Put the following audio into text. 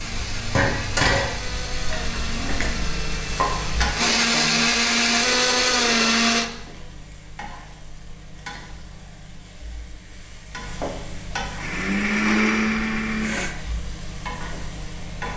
(no speech)